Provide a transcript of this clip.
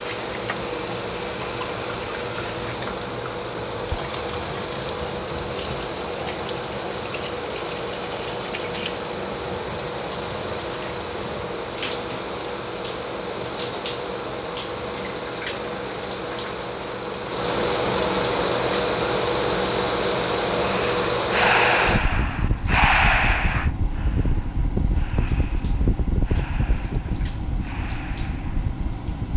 (no speech)